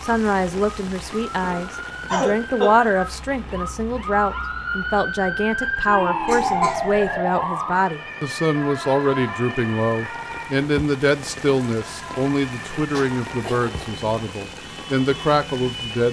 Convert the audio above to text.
Sunrise looked in her sweet eyes, and drank the water of strength in a single draught, and felt gigantic power forcing its way throughout his body. The sun was already drooping low, and in the dead stillness, only the twittering of the birds was audible, and the crackle of the dead